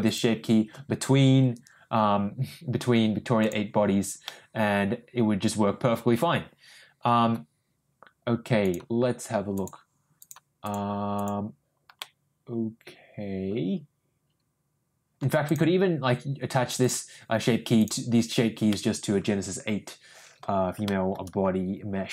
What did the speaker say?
the shape key between Victoria 8 bodies, and it would just work perfectly fine. Okay, let's have a look. Okay. In fact, we could even like attach this shape key to these shape keys just to a Genesis 8 female body mesh.